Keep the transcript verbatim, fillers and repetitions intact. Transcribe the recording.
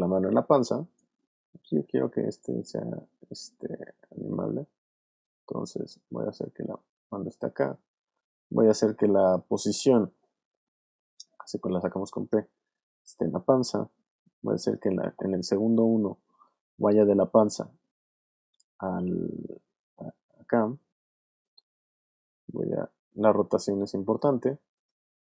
la mano en la panza. Aquí yo quiero que este sea este animable. Entonces voy a hacer que la mano esté acá. Voy a hacer que la posición, así que la sacamos con P, esté en la panza. Voy a hacer que en, la, en el segundo uno vaya de la panza al, a, acá. Voy a, la rotación es importante.